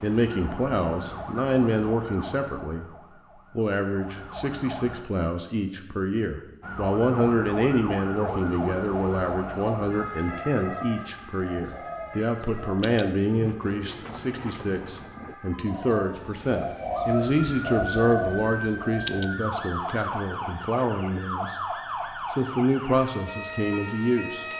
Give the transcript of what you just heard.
In making plows, 9 men working separately will average 66 plows each per year, while 180 men working together will average 110 each per year. The output per man being increased 66 2/3%. It is easy to observe the large increase in investment of capital in flouring mills since the new processes came into use.